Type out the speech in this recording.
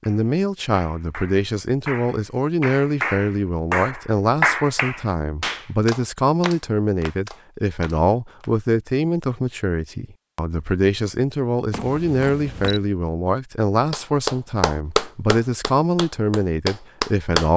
In the male child, the predaceous interval is ordinarily fairly well marked and lasts for some time, but it is commonly terminated, if at all, with the attainment of maturity. The predaceous interval is ordinarily fairly well marked and lasts for some time, but it is commonly terminated, if at all,